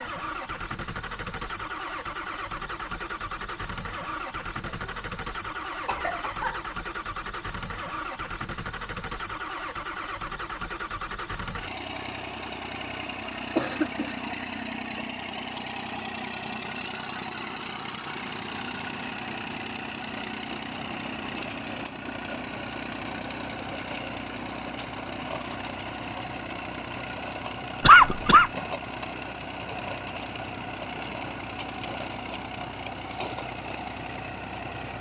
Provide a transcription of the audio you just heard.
(no speech)